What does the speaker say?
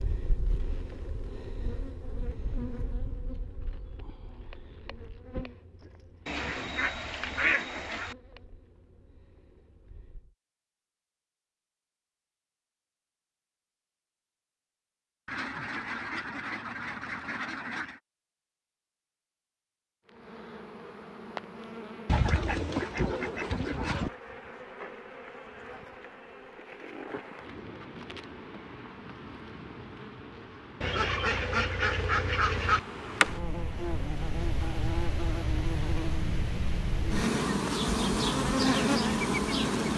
(no speech)